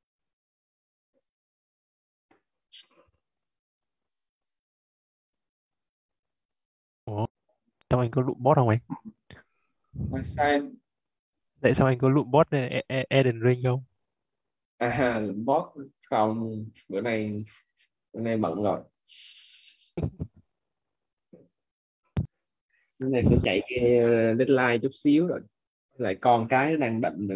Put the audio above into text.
Ủa, sao anh có loot bot không anh? Sao em? Tại sao anh có loot bot Elden Ring không? Bot không, bữa nay bận rồi. Bữa nay phải chạy cái deadline chút xíu rồi, lại con cái nó đang bệnh nữa.